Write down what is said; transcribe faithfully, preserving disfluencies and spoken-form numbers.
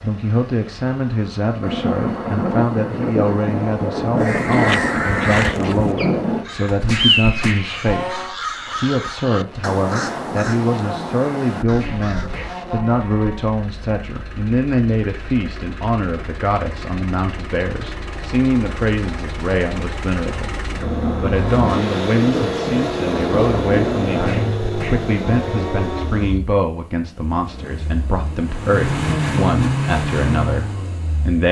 Don Quixote examined his adversary and found that he already had his helmet on and trouser lowered, so that he could not see his face. He observed, however, that he was a sturdily built man, but not very tall in stature. And then they made a feast in honor of the goddess on the Mount of Bears, singing the praises of Rhea most venerable. But at dawn the winds had ceased and they rode away from the island. Quickly bent his back-springing bow against the monsters and brought them to earth, one after another. And they